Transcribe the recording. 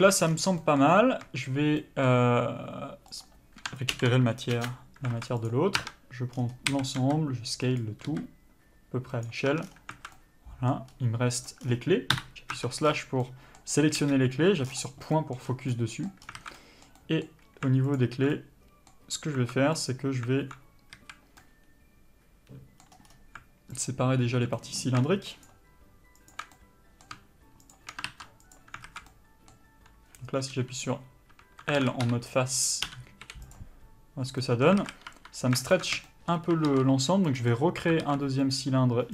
Là, ça me semble pas mal. Je vais récupérer la matière de l'autre. Je prends l'ensemble, je scale le tout, à peu près à l'échelle. Voilà, il me reste les clés. J'appuie sur slash pour sélectionner les clés. J'appuie sur point pour focus dessus. Et au niveau des clés, ce que je vais faire, c'est que je vais séparer déjà les parties cylindriques. Donc là, si j'appuie sur L en mode face, voilà ce que ça donne. Ça me stretch un peu l'ensemble, donc je vais recréer un deuxième cylindre